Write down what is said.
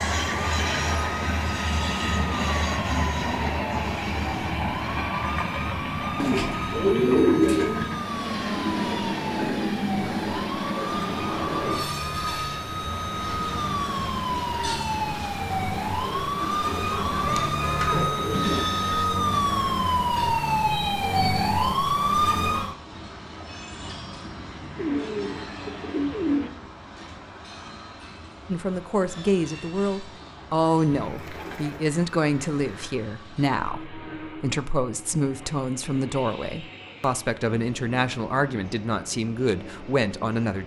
And from the coarse gaze of the world, "Oh no, he isn't going to live here now," interposed smooth tones from the doorway. The prospect of an international argument did not seem good, went on another